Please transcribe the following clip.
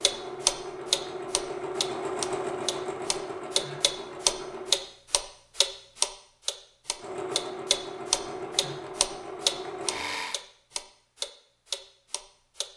(no speech)